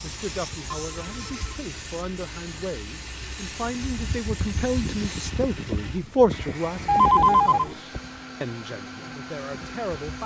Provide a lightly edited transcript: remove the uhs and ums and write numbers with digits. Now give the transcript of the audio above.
Mr. Duffy, however, had a distaste for underhand ways, and finding that they were compelling to meet stealthily, he forced her to ask him to their house. And, gentlemen, that there are terrible